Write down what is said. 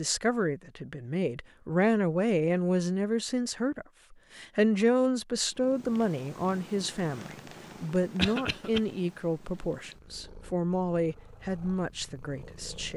discovery that had been made, ran away and was never since heard of, and Jones bestowed the money on his family, but not in equal proportions, for Molly had much the greatest share.